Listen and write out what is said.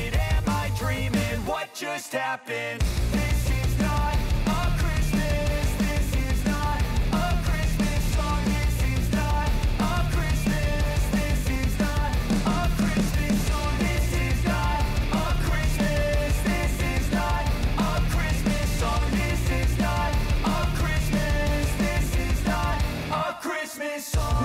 Am I dreaming? What just happened? This is not a Christmas. This is not a Christmas song. This is not a Christmas. This is not a Christmas song. This is not a Christmas. This is not a Christmas song. This is not a Christmas. This is not a Christmas song.